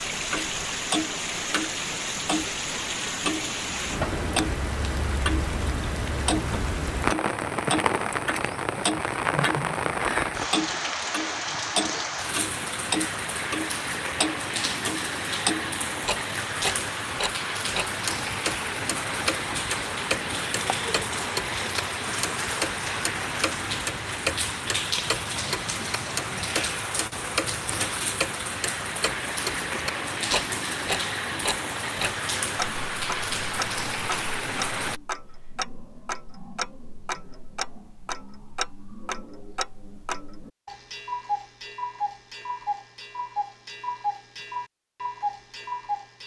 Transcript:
(no speech)